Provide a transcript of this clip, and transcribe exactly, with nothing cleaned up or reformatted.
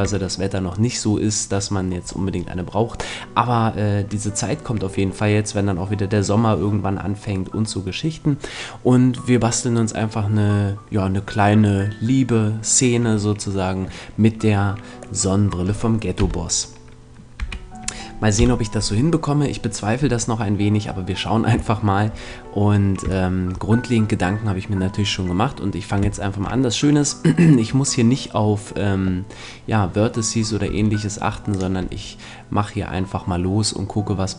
Also das Wetter noch nicht so ist, dass man jetzt unbedingt eine braucht. Aber äh, diese Zeit kommt auf jeden Fall jetzt, wenn dann auch wieder der Sommer irgendwann anfängt und so Geschichten. Und wir basteln uns einfach eine, ja, eine kleine Liebe-Szene sozusagen mit der Sonnenbrille vom Ghetto-Boss. Mal sehen, ob ich das so hinbekomme. Ich bezweifle das noch ein wenig, aber wir schauen einfach mal. Und ähm, grundlegend Gedanken habe ich mir natürlich schon gemacht und ich fange jetzt einfach mal an. Das Schöne ist, ich muss hier nicht auf ähm, ja, Vertices oder ähnliches achten, sondern ich mache hier einfach mal los und gucke, was